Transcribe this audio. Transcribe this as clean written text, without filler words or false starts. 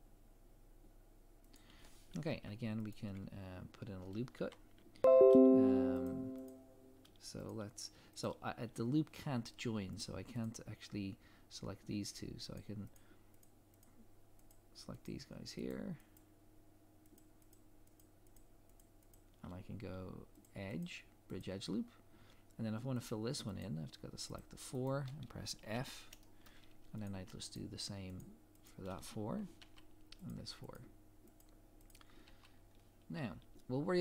Okay, and again we can put in a loop cut. The loop can't join, so I can't actually select these two. So I can select these guys here, and I can go edge, bridge edge loop, and then if I want to fill this one in, I have to go to select the 4 and press F, and then I just do the same for that 4 and this 4. Now we'll worry